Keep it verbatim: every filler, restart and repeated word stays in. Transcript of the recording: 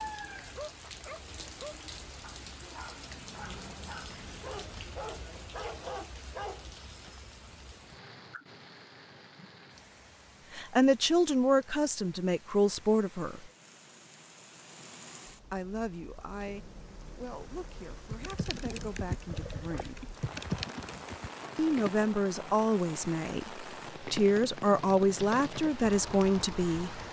And the children were accustomed to make cruel sport of her. I love you. I... Well, look here. Perhaps I'd better go back and get the ring. November is always May. Tears are always laughter that is going to be